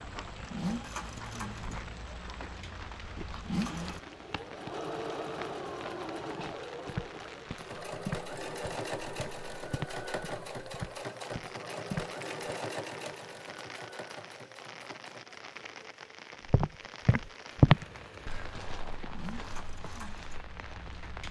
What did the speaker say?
(no speech)